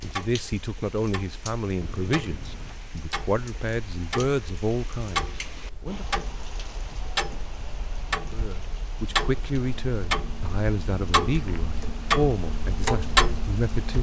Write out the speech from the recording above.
Into this he took not only his family and provisions, but quadrupeds and birds of all kinds. Wonderful bird, which quickly returned, the high as that of an eagle, right, form of exact, method too.